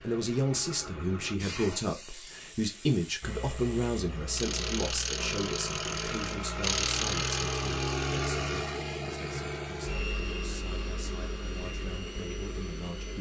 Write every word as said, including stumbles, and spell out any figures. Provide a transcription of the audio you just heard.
and there was a young sister whom she had brought up, whose image could often rouse in her a sense of loss that showed itself in occasional spells of silence and tears, as they sat side by side at the large round table in the large